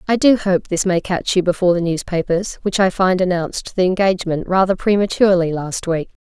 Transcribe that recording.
I do hope this may catch you before the newspapers, which I find announced the engagement rather prematurely last week.